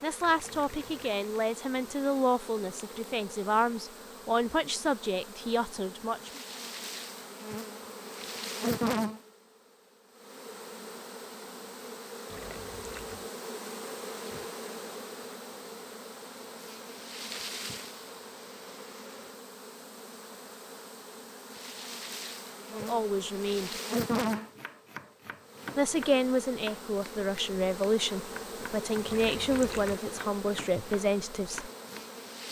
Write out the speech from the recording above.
This last topic again led him into the lawfulness of defensive arms, on which subject he uttered much. Always remain. This again was an echo of the Russian Revolution, but in connection with one of its humblest representatives.